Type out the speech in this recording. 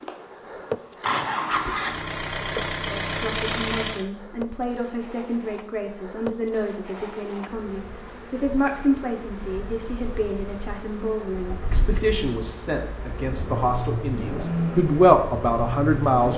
And played off her second-rate graces under the noses of the grinning convict with as much complacency as if she had been in a Chatham ballroom. Expedition was sent against the hostile Indians, who dwelt about 100 miles